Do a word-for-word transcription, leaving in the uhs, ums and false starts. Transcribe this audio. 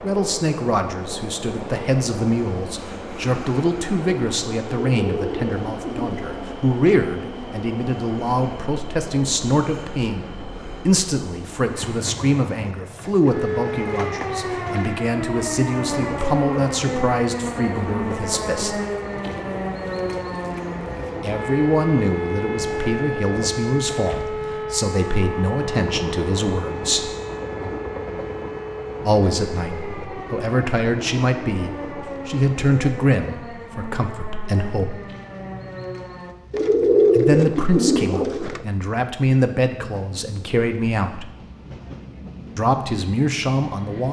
Rattlesnake Rogers, who stood at the heads of the mules, jerked a little too vigorously at the rein of the tender-mouthed Donder, who reared and emitted a loud, protesting snort of pain. Instantly, Fritz, with a scream of anger, flew at the bulky Rogers and began to assiduously pummel that surprised freebooter with his fist. Everyone knew that it was Peter Hildesmuller's fault, so they paid no attention to his words. Always at night, however tired she might be, she had turned to Grim for comfort and hope. And then the prince came up and wrapped me in the bedclothes and carried me out, dropped his meerschaum on the wall,